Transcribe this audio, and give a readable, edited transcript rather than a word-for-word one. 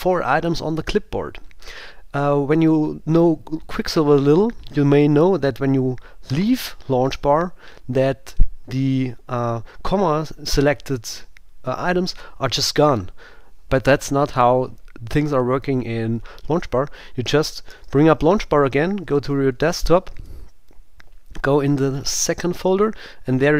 4 items on the clipboard. When you know Quicksilver a little, you may know that when you leave Launchbar, that the comma selected items are just gone. But that's not how things are working in Launchbar. You just bring up Launchbar again, go to your desktop, go in the second folder, and there